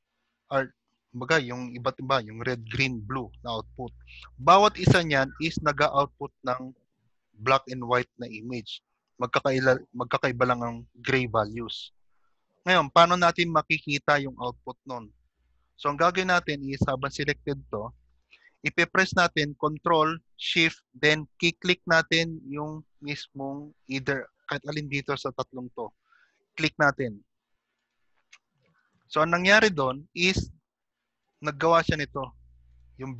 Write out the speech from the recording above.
Kumbaga yung iba't iba, yung red, green, blue na output. Bawat isa niyan is nag-output ng black and white na image. Magkakaiba lang ang gray values. Ngayon, paano natin makikita yung output nun? So, ang gagawin natin is, habang selected to, ipe-press natin Control, Shift, then kiklik natin yung mismong either, kahit alin dito sa tatlong to. Click natin. So, ang nangyari doon is, naggawa siya nito. Yung